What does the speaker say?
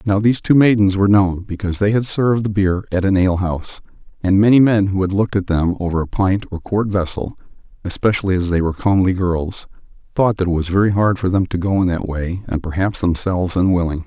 Now these two maidens were known because they had served the beer at an alehouse, and many men who had looked at them over a pint or quart vessel, especially as they were comely girls, thought that it was very hard for them to go in that way, and perhaps themselves unwilling.